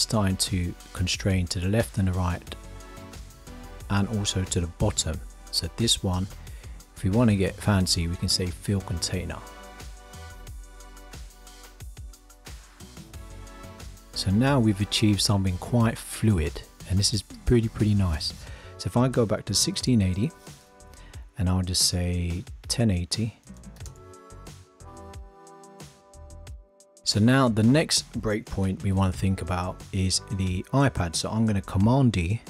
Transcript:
starting to constrain to the left and the right and also to the bottom. So this one, if we want to get fancy, we can say fill container. So now we've achieved something quite fluid, and this is pretty nice. So if I go back to 1680 and I'll just say 1080. So now the next breakpoint we want to think about is the iPad. So I'm going to Command D